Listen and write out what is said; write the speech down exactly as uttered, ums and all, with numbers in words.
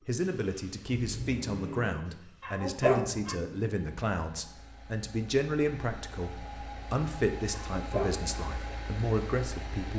His inability to keep his feet on the ground and his tendency to live in the clouds and to be generally impractical unfit this type for business life, and more aggressive people